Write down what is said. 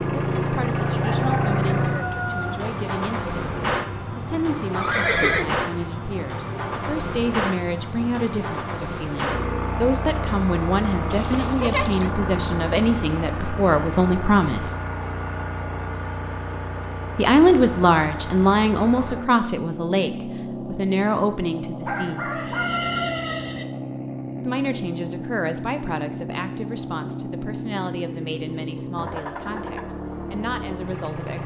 as it is part of the traditional feminine character to enjoy giving in to him. This tendency must be scrutinized when it appears. The first days of marriage bring out a different set of feelings, those that come when one has definitely obtained possession of anything that before was only promised. The island was large, and lying almost across it was a lake, with a narrow opening to the sea. Minor changes occur as byproducts of active response to the personality of the maid in many small daily contexts, and not as a result of